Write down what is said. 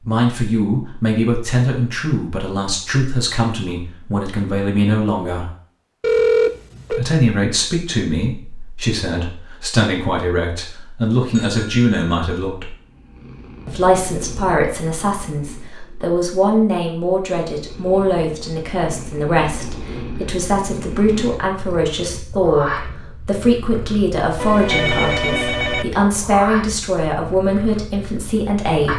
Mine for you may be both tender and true, but alas, truth has come to me when it can veil me no longer. At any rate, speak to me, she said, standing quite erect, and looking as if Juno might have looked. Of licensed pirates and assassins, there was one name more dreaded, more loathed and accursed than the rest. It was that of the brutal and ferocious Thor, the frequent leader of foraging parties, the unsparing destroyer of womanhood, infancy and age,